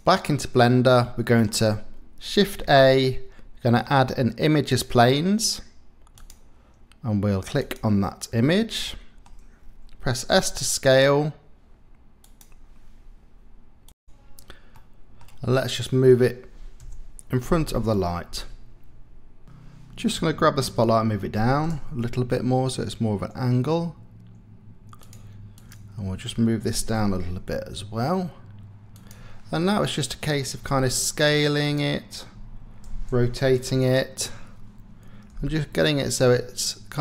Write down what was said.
Back into Blender, we're going to Shift A, we're going to add an image as planes, and we'll click on that image. Press S to scale. And let's just move it in front of the light. Just going to grab the spotlight and move it down a little bit more so it's more of an angle. And we'll just move this down a little bit as well. And now it's just a case of kind of scaling it, rotating it, and just getting it so it's